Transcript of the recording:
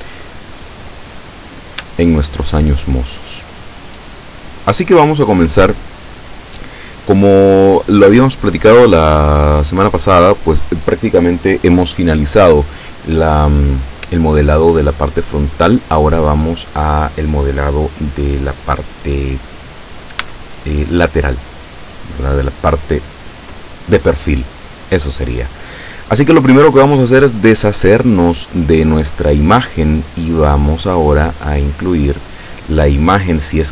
en nuestros años mozos. Así que vamos a comenzar. Como lo habíamos platicado la semana pasada, pues prácticamente hemos finalizado el modelado de la parte frontal. Ahora vamos a el modelado de la parte lateral, ¿verdad? De la parte de perfil, eso sería. Así que lo primero que vamos a hacer es deshacernos de nuestra imagen y vamos ahora a incluir la imagen, si es